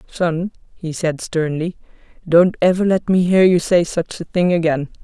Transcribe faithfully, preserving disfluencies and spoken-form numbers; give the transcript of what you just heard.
"Son," he said sternly, "don't ever let me hear you say such a thing again.